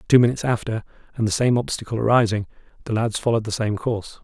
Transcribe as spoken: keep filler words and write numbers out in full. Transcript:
Two minutes after, and the same obstacle arising, the lads followed the same course.